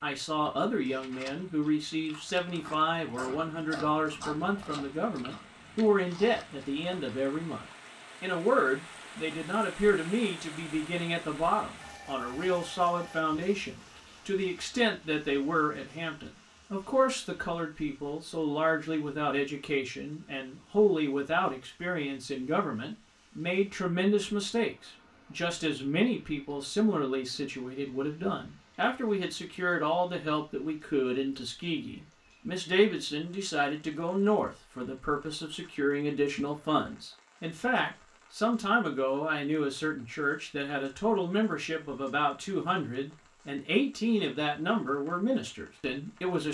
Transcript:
I saw other young men who received $75 or $100 per month from the government who were in debt at the end of every month. In a word, they did not appear to me to be beginning at the bottom on a real solid foundation to the extent that they were at Hampton. Of course, the colored people, so largely without education and wholly without experience in government, made tremendous mistakes, just as many people similarly situated would have done. After we had secured all the help that we could in Tuskegee, Miss Davidson decided to go north for the purpose of securing additional funds. In fact, some time ago I knew a certain church that had a total membership of about 200, and 18 of that number were ministers. And it was a